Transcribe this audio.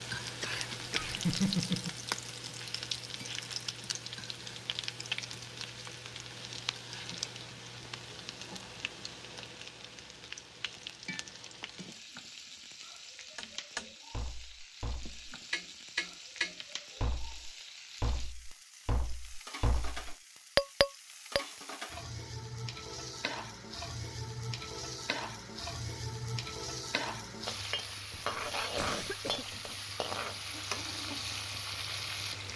(no speech)